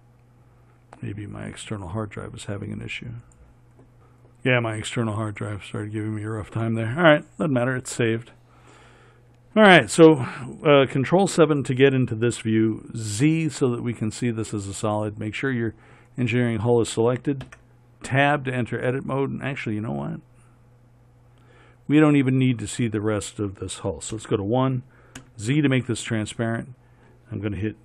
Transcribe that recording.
Maybe my external hard drive is having an issue. Yeah, my external hard drive started giving me a rough time there. All right, doesn't matter, it's saved. All right, so Control-7 to get into this view, Z so that we can see this as a solid. Make sure your engineering hull is selected. Tab to enter edit mode. And actually, you know what? We don't even need to see the rest of this hull. So let's go to 1. Z to make this transparent. I'm going to hit